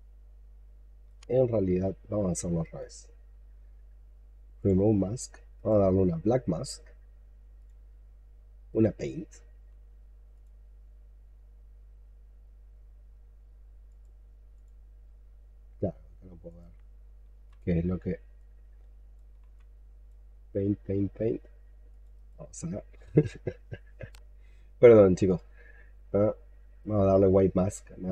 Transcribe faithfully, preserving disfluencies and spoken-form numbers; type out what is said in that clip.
En realidad vamos a hacerlo al revés. Remove Mask. Vamos a darle una Black Mask. Una Paint. Claro, no puedo ver qué es lo que... Paint, Paint, Paint. Vamos a ver. Perdón, chicos. Ah, vamos a darle White Mask.